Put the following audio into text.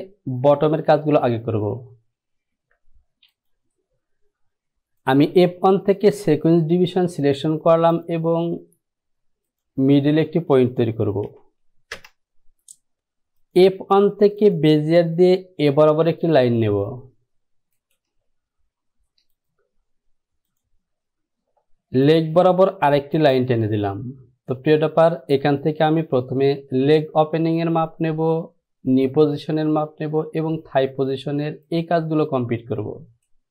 বটমের কাজগুলো আগে করব। আমি F1 থেকে সিকোয়েন্স ডিভিশন সিলেকশন করলাম এবং মিডলে একটি পয়েন্ট তৈরি করব। F1 থেকে বেজিয়ার দিয়ে এ বরাবর একটি লাইন নেব। লেগ বরাবর আরেকটি লাইন টেনে দিলাম। তো প্রিয় ডপার, এখান থেকে আমি প্রথমে লেগ ওপেনিং এর মাপ নেব, নি পজিশনের মাপ নেব এবং থাই পজিশনের এই কাজগুলো কমপ্লিট করব।